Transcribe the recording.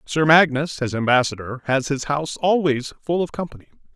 Sir Magnus, as ambassador, has his house always full of company.